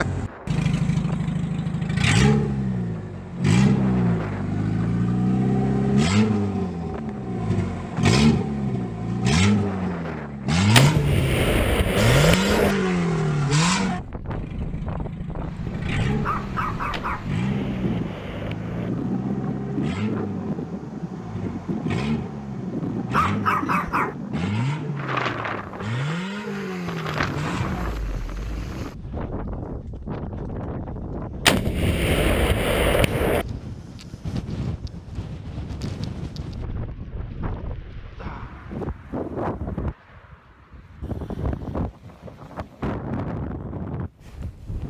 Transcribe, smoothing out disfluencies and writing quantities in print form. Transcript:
(no speech)